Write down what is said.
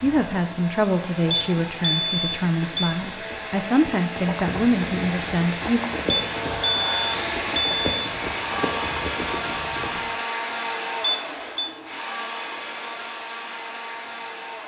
"You have had some trouble to day," she returned, with a charming smile. "I sometimes think that women can understand few